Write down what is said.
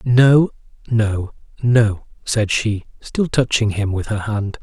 "No, no, no," said she, still touching him with her hand.